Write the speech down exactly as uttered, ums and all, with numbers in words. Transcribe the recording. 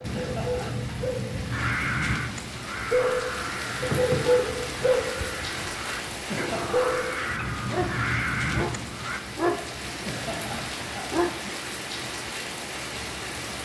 (no speech)